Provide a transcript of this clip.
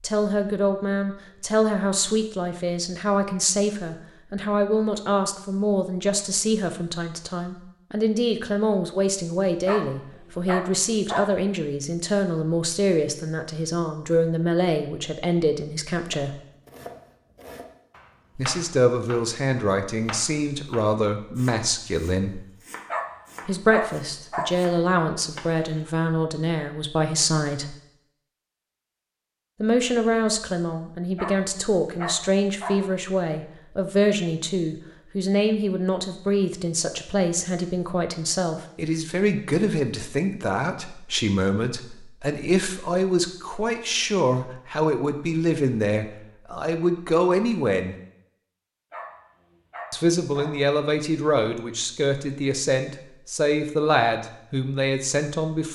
Tell her, good old man, tell her how sweet life is, and how I can save her, and how I will not ask for more than just to see her from time to time." And indeed Clement was wasting away daily, for he had received other injuries, internal and more serious than that to his arm, during the melee which had ended in his capture. Mrs. d'Urberville's handwriting seemed rather masculine. His breakfast, the jail allowance of bread and vin ordinaire, was by his side. The motion aroused Clement, and he began to talk in a strange feverish way, of Virginie too, whose name he would not have breathed in such a place had he been quite himself. "It is very good of him to think that," she murmured, "and if I was quite sure how it would be living there, I would go anywhen." It's visible in the elevated road which skirted the ascent, save the lad whom they had sent on before.